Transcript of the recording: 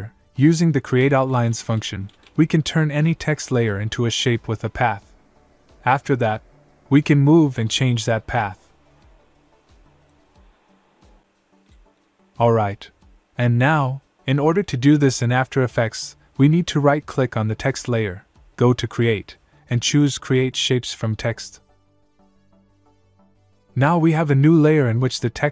Using the createOutlines function, we can turn any text layer into a shape with a path. After that, we can move and change that path. Alright, and now, in order to do this in After Effects, we need to right-click on the text layer, go to Create, and choose Create Shapes from Text. Now we have a new layer in which the text